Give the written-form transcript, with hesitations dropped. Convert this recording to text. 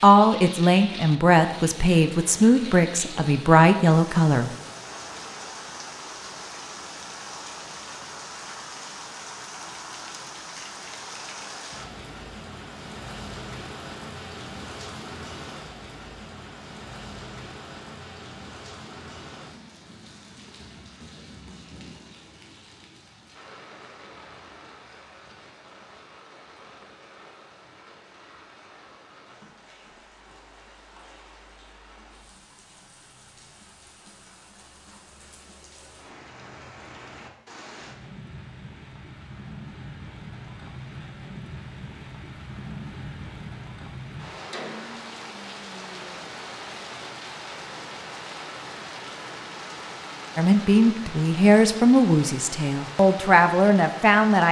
All its length and breadth was paved with smooth bricks of a bright yellow color. Beamed 3 hairs from a woozy's tail. Old traveler, and have found that